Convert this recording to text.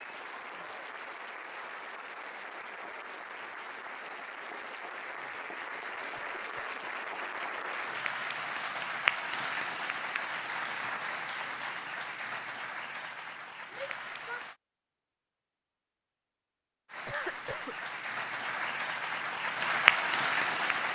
(no speech)